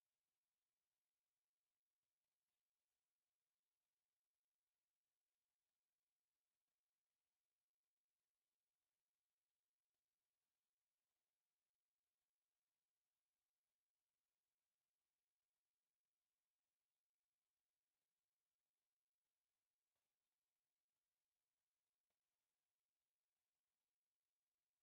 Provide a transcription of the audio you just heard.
(no speech)